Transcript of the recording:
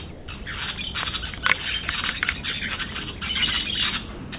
(no speech)